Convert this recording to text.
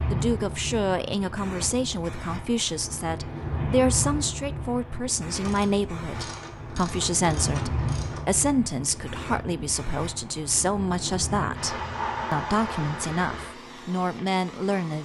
The Duke of Shi, in a conversation with Confucius, said, "There are some straightforward persons in my neighborhood." Confucius answered, "A sentence could hardly be supposed to do so much as that. Not documents enough, nor men learned